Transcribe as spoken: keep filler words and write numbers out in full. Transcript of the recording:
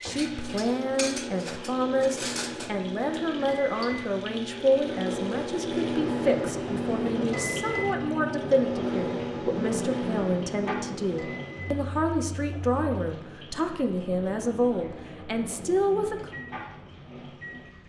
She planned and promised and led her mother on to arrange fully as much as could be fixed before they knew somewhat more definitively what Mister Hale intended to do. In the Harley Street drawing room, talking to him as of old, and still with a